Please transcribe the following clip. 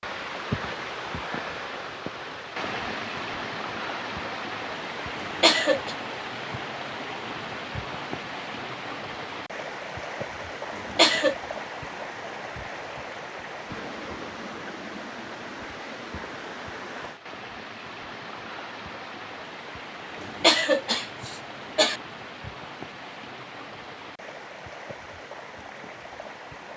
(no speech)